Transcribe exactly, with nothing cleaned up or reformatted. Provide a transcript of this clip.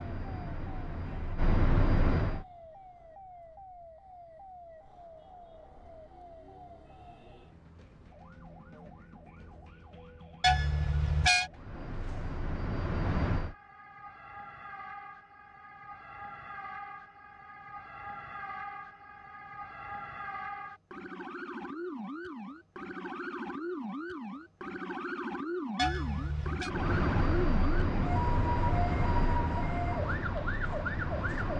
(no speech)